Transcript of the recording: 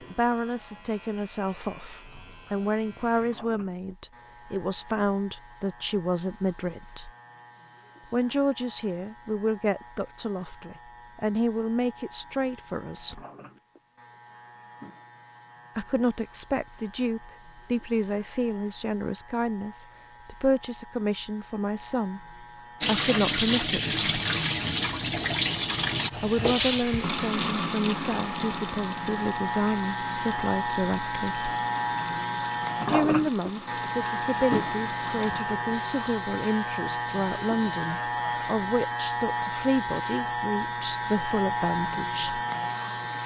Baroness had taken herself off, and when inquiries were made, it was found that she was at Madrid. When George is here, we will get Dr. Loftly, and he will make it straight for us. I could not expect the Duke, deeply as I feel his generous kindness, to purchase a commission for my son. I could not permit it. I would rather learn the sentence from yourself if you positively desire me, replied Sir Ratcliffe. During the month, the disabilities created a considerable interest throughout London, of which Dr. Fleabody reached the full advantage.